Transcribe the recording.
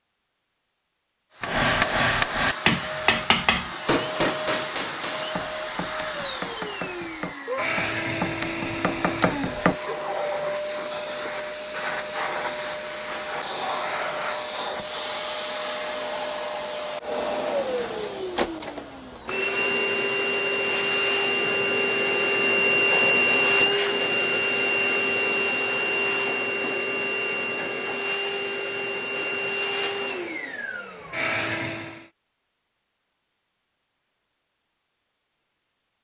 (no speech)